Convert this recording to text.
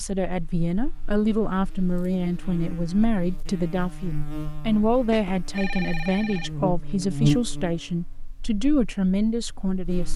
at Vienna, a little after Marie Antoinette was married to the Dauphin, and Waldeck had taken advantage of his official station to do a tremendous quantity of